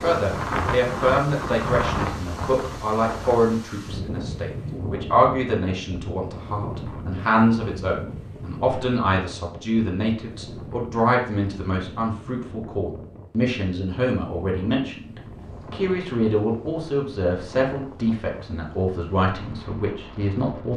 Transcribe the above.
Further, they affirm that digression in the book are like foreign troops in a state, which argue the nation to want a heart and hands of its own, and often either subdue the natives or drive them into the most unfruitful corner, missions in Homer already mentioned. The curious reader will also observe several defects in that author's writings for which he is not